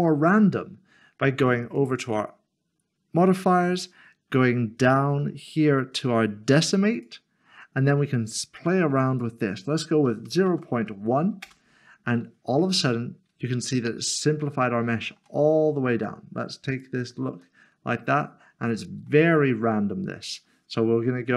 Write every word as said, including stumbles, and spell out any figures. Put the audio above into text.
more random by going over to our modifiers, going down here to our decimate, and then we can play around with this. Let's go with zero point one, and all of a sudden you can see that it's simplified our mesh all the way down. Let's take this look like that, and it's very random this. So we're going to go